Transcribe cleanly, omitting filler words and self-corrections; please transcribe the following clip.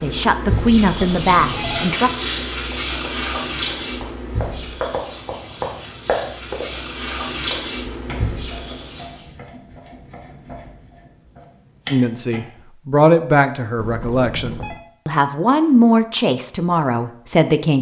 They shut the queen up in the bath and dropped. Poignancy brought it back to her recollection. We'll have one more chase tomorrow, said the king.